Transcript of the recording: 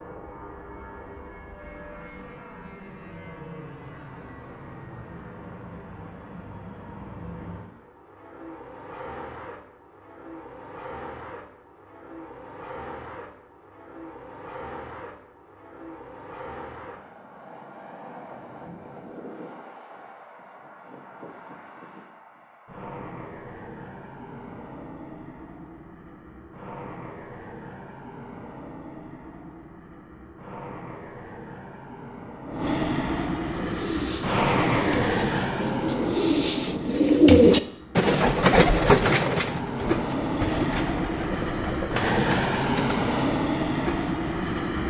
(no speech)